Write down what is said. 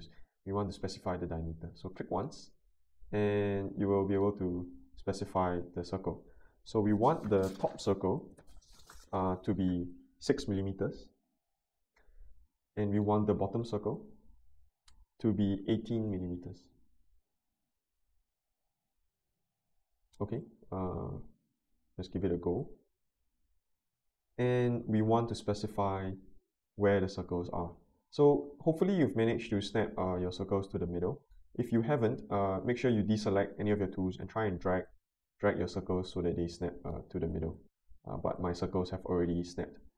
we want to specify the diameter. So click once, and you will be able to specify the circle. So we want the top circle to be 6 millimeters, and we want the bottom circle to be 18 millimeters. Okay, let's give it a go. And we want to specify where the circles are. So hopefully you've managed to snap your circles to the middle. If you haven't, make sure you deselect any of your tools and try and drag your circles so that they snap to the middle. But my circles have already snapped